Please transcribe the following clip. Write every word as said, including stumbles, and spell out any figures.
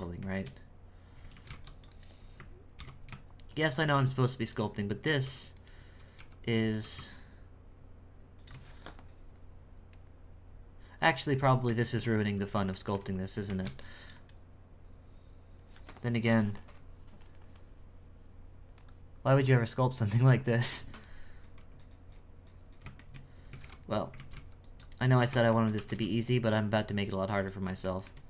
right? Yes, I know I'm supposed to be sculpting, but this is... Actually, probably this is ruining the fun of sculpting this, isn't it? Then again, why would you ever sculpt something like this? Well, I know I said I wanted this to be easy, but I'm about to make it a lot harder for myself.